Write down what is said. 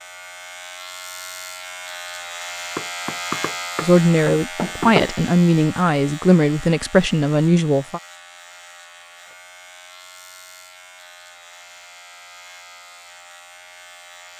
His ordinarily quiet and unmeaning eyes glimmered with an expression of unusual fire.